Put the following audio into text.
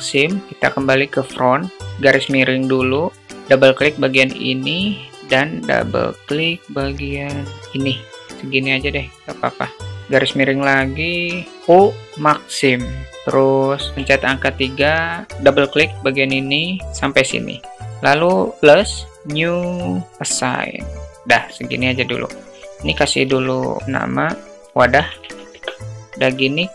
SIM, kita kembali ke front, garis miring dulu, double klik bagian ini, dan double klik bagian ini. Segini aja deh, gak apa-apa. Garis miring lagi, U Maxim. Terus pencet angka 3, double klik bagian ini, sampai sini. Lalu plus, new assign. Dah, segini aja dulu. Ini kasih dulu nama wadah. Udah gini